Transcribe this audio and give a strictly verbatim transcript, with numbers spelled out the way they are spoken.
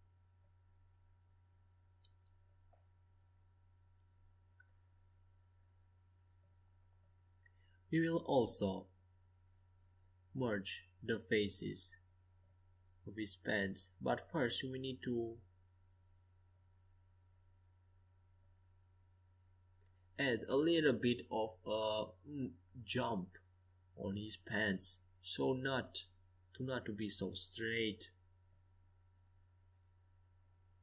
We will also merge the faces of his pants, but first we need to add a little bit of a jump on his pants, so not to not to be so straight.